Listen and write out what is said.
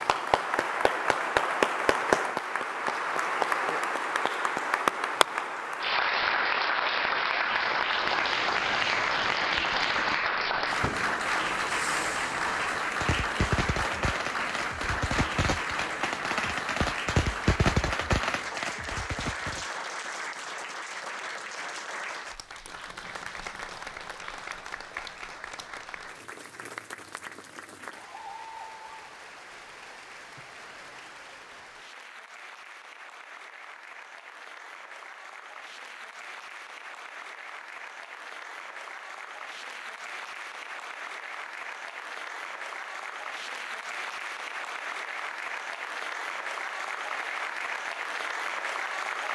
(no speech)